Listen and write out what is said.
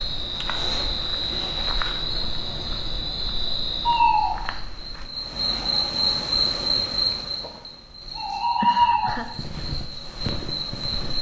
(no speech)